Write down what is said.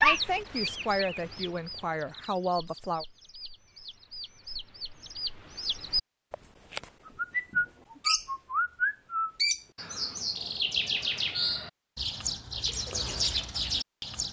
I thank you, squire, that you inquire how well the flower.